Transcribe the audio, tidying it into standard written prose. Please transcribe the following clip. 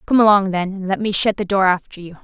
Come along then, and let me shut the door after you.